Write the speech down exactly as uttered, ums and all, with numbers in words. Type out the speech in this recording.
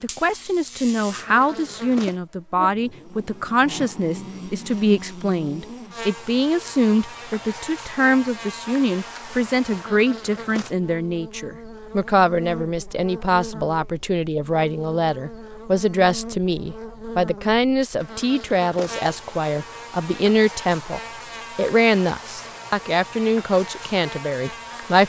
The question is to know how this union of the body with the consciousness is to be explained, it being assumed that the two terms of this union present a great difference in their nature. Micawber never missed any possible opportunity of writing a letter. Was addressed to me, by the kindness of T. Traddles, Esquire, of the Inner Temple. It ran thus: Afternoon coach at Canterbury. My